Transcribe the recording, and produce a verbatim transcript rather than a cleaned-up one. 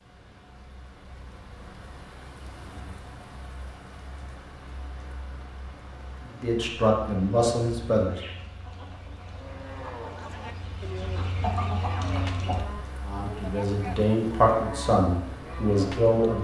It struck and rustled his feathers. On to visit Dame Parkin's son, who was ill